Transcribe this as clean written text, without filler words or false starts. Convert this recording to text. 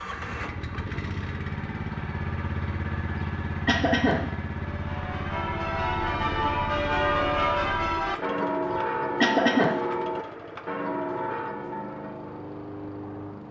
(no speech)